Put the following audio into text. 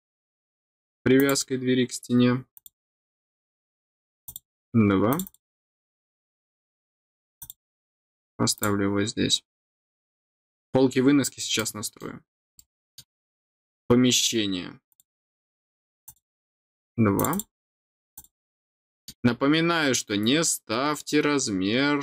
привязкой двери к стене. 2. Поставлю его здесь. Полки-выноски сейчас настрою. Помещение. 2. Напоминаю, что не ставьте размер